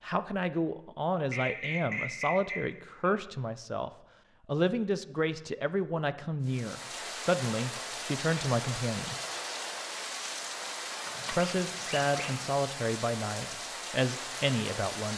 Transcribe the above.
How can I go on as I am, a solitary curse to myself, a living disgrace to everyone I come near? Suddenly, she turned to my companion. Oppressive, sad, and solitary by night, as any about London.